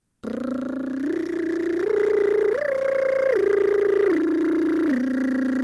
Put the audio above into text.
(no speech)